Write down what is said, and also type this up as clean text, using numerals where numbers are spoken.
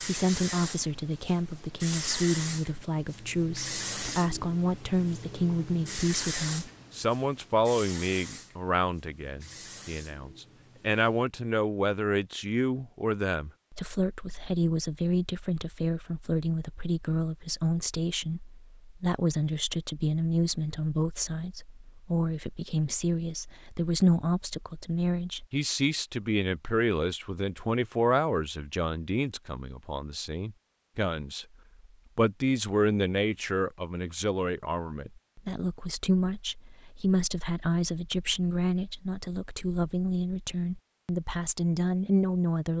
He sent an officer to the camp of the King of Sweden with a flag of truce, to ask on what terms the king would make peace with him. "Someone's following me around again," he announced, "and I want to know whether it's you or them." To flirt with Hetty was a very different affair from flirting with a pretty girl of his own station. That was understood to be an amusement on both sides, or if it became serious, there was no obstacle to marriage. He ceased to be an imperialist within 24 hours of John Dean's coming upon the scene. Guns, but these were in the nature of an auxiliary armament. That look was too much. He must have had eyes of Egyptian granite not to look too lovingly in return. The past and done, and know no other